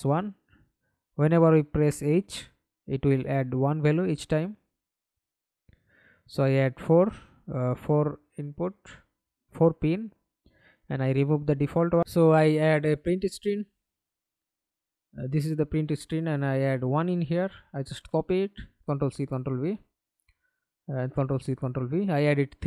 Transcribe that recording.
1. Whenever we press H, it will add 1 value each time. So I add 4 input, 4 pin, and I remove the default one. So I add a print string. This is the print string, and I add 1 in here. I just copy it, Ctrl C, Ctrl V, and Ctrl C, Ctrl V. I add it